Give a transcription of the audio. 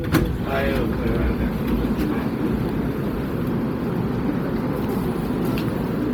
(no speech)